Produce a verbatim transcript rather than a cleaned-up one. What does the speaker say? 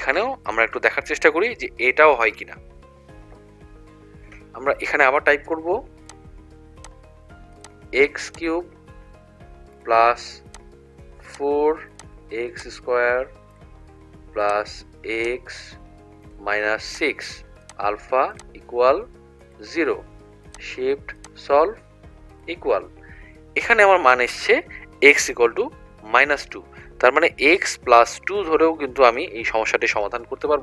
এখানেও আমরা একটু দেখার চেষ্টা করি যে এটাও হয় কিনা। আমরা এখানে আবার টাইপ করব x cube plus four x square plus x minus six alpha equal zero, shift solve equal. এখানে আমার মান এসছে x equal to minus two, তার মানে এক্স প্লাস টু ধরেও কিন্তু আমি এই সমস্যাটি সমাধান করতে পারবো।